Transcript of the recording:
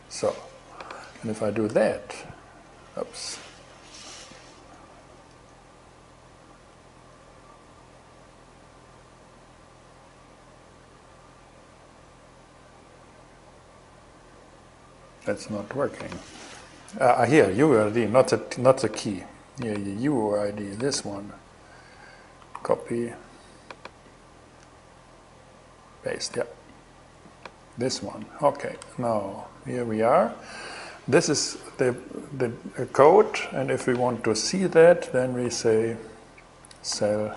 So, and if I do that, oops. That's not working. Here, UUID, not the key. Here, UUID, this one. Copy. Paste, yeah. This one. Okay, now here we are. This is the code, and if we want to see that, then we say cell